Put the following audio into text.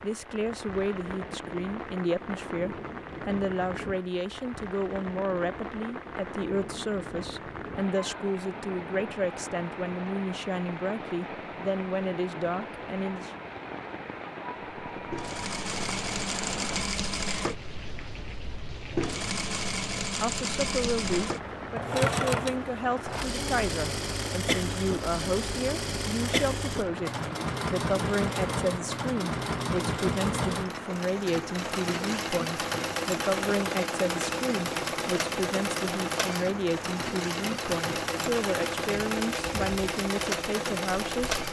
This clears away the heat screen in the atmosphere and allows radiation to go on more rapidly at the Earth's surface, and thus cools it to a greater extent when the moon is shining brightly than when it is dark and in After supper will do, but first we'll drink a health to the Kaiser, and since you are host here, you shall propose it. The covering acts as a screen, which prevents the heat from radiating to the heat point. The covering acts as a screen, which prevents the heat from radiating to the heat point. Further experiments by making little paper houses